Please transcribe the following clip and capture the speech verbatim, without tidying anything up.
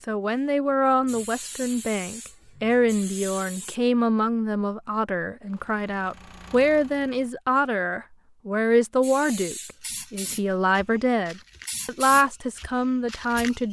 So when they were on the western bank, Arinbjorn came among them of Otter and cried out, "Where then is Otter? Where is the Warduke? Is he alive or dead?" At last has come the time to